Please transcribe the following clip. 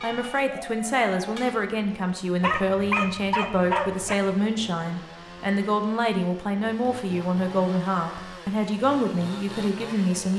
I am afraid the twin sailors will never again come to you in the pearly, enchanted boat with a sail of moonshine, and the golden lady will play no more for you on her golden harp. And had you gone with me, you could have given me some